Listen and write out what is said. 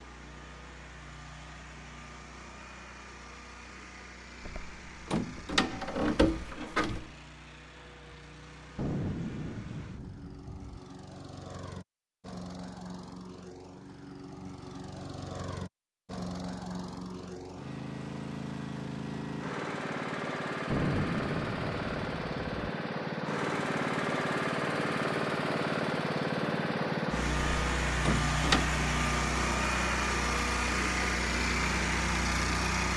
(no speech)